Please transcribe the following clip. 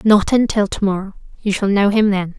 Not until tomorrow. You shall know him then.